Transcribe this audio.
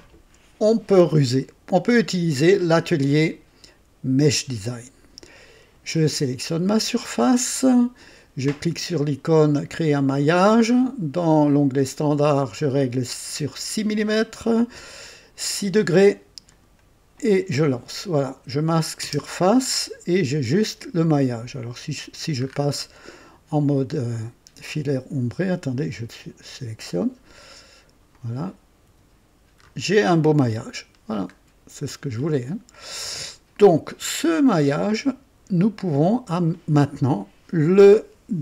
On peut ruser. On peut utiliser l'atelier Mesh Design. Je sélectionne ma surface. Je clique sur l'icône Créer un maillage. Dans l'onglet Standard, je règle sur 6 mm, 6 degrés et je lance. Voilà, je masque surface et j'ai juste le maillage. Alors si je passe en mode filaire ombré, attendez, je sélectionne. Voilà, j'ai un beau maillage. Voilà, c'est ce que je voulais. Hein. Donc ce maillage, nous pouvons maintenant le